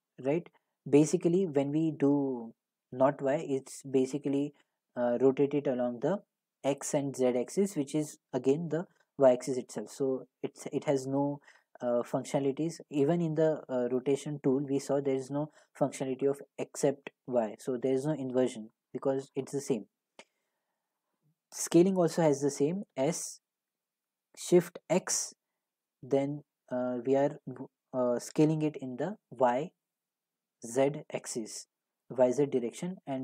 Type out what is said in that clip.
right? Basically when we do not y, it's basically rotated along the x and z axis, which is again the y axis itself. So it has no functionalities. Even in the rotation tool we saw there is no functionality of except y, so there is no inversion because it's the same. Scaling also has the same, s shift x, then we are scaling it in the y z axis, yz direction, and